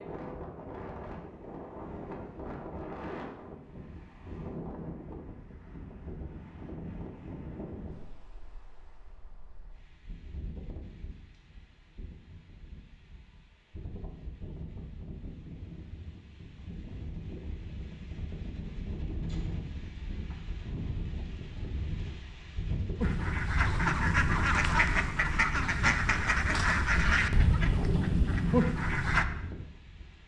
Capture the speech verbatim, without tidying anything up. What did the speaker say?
Whew.